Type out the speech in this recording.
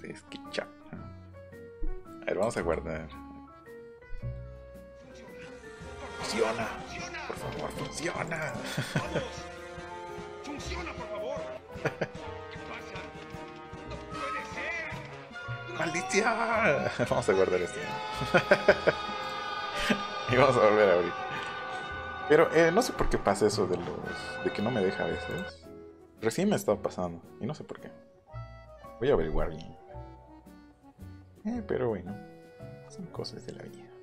Esquicha. A ver, vamos a guardar. Funciona. Por favor, funciona. Funciona, por favor. ¿Qué pasa? No puede ser. ¡Maldición! Vamos a guardar esto. Y vamos a volver a abrir. Pero no sé por qué pasa eso de que no me deja a veces. Recién me estaba pasando. Y no sé por qué. Voy a averiguar bien. Pero bueno. Son cosas de la vida.